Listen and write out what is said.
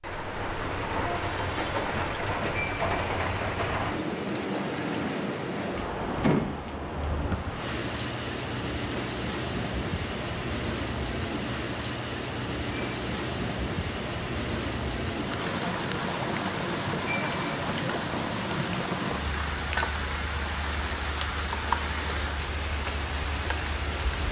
(no speech)